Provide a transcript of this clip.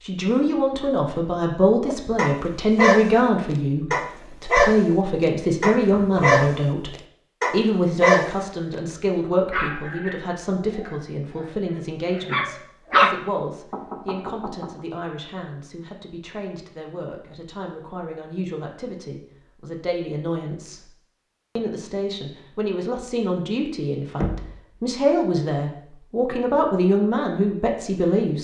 She drew you onto an offer by a bold display of pretended regard for you, to play you off against this very young man, no doubt. Even with his own accustomed and skilled workpeople, he would have had some difficulty in fulfilling his engagements. As it was, the incompetence of the Irish hands, who had to be trained to their work at a time requiring unusual activity, was a daily annoyance. At the station, when he was last seen on duty, in fact, Miss Hale was there, walking about with a young man who, Betsy believes,